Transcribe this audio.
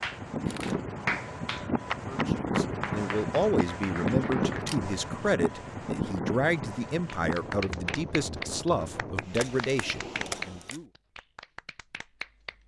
And will always be remembered to his credit that he dragged the Empire out of the deepest slough of degradation.